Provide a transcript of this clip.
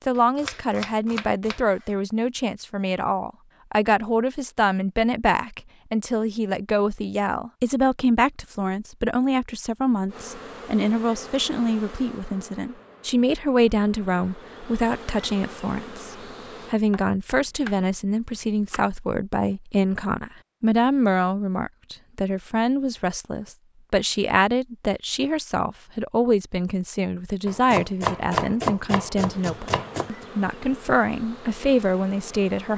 The long as Cutter had me by the throat there was no chance for me at all. I got hold of his thumb and bent it back until he let go with a yell. Isabel came back to Florence, but only after several months, an interval sufficiently replete with incident. She made her way down to Rome without touching at Florence, having gone first to Venice and then proceeding southward by Ancona. Madame Merle remarked that her friend was restless, but she added that she herself had always been consumed with a desire to visit Athens and Constantinople, not conferring a favor when they stayed at her